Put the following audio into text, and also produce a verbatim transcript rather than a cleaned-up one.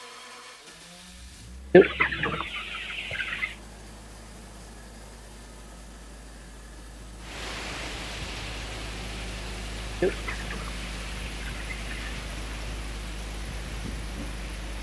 Yep. Yep.